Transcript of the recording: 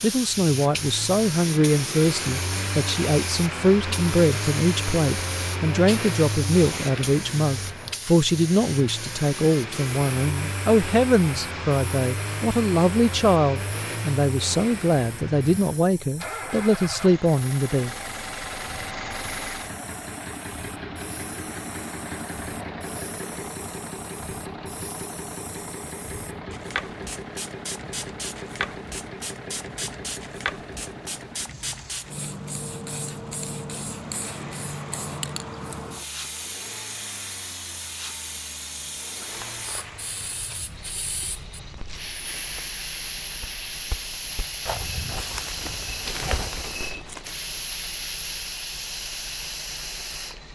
Little Snow White was so hungry and thirsty that she ate some fruit and bread from each plate and drank a drop of milk out of each mug, for she did not wish to take all from one only. "Oh heavens!" cried they, "what a lovely child!" And they were so glad that they did not wake her, but let her sleep on in the bed.